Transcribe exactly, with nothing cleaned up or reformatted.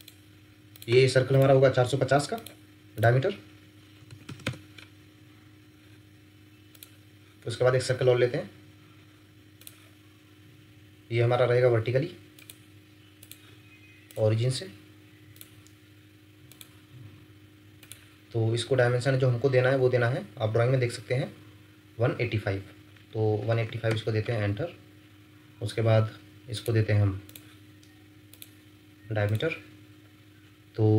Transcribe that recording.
ये सर्कल हमारा होगा चार सौ पचास का डायमीटर। उसके बाद एक सर्कल और लेते हैं, ये हमारा रहेगा वर्टिकली ओरिजिन से। तो इसको डायमेंशन जो हमको देना है वो देना है, आप ड्राइंग में देख सकते हैं वन एटी फाइव। तो वन एटी फाइव इसको देते हैं एंटर। उसके बाद इसको देते हैं हम डायमीटर। तो